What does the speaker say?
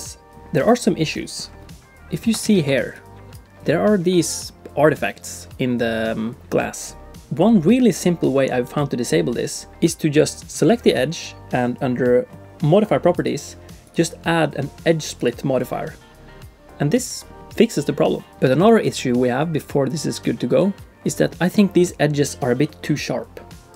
There are some issues. If you see here, there are these artifacts in the glass. One really simple way I've found to disable this is to just select the edge and under modify properties, just add an edge split modifier. And this fixes the problem. But another issue we have before this is good to go is that I think these edges are a bit too sharp.